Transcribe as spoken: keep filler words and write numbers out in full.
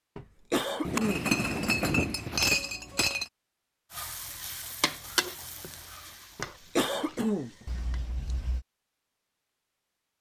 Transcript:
(no speech)